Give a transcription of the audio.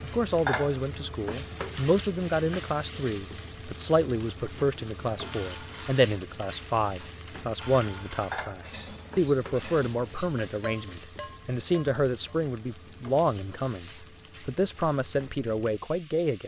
Of course all the boys went to school. Most of them got into Class 3, but Slightly was put first into Class 4, and then into Class 5. Class 1 is the top class. She would have preferred a more permanent arrangement, and it seemed to her that spring would be long in coming. But this promise sent Peter away quite gay again.